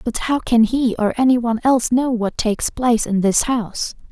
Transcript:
But how can he or anyone else know what takes place in this house?